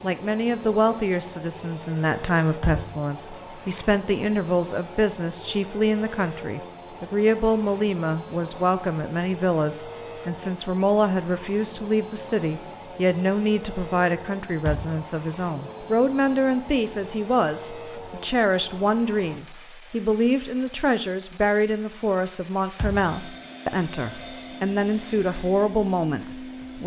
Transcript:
Like many of the wealthier citizens in that time of pestilence, he spent the intervals of business chiefly in the country. Agreeable Molema was welcome at many villas, and since Romola had refused to leave the city, he had no need to provide a country residence of his own. Road mender and thief as he was, he cherished one dream. He believed in the treasures buried in the forest of Montfermeil. To enter, and then ensued a horrible moment.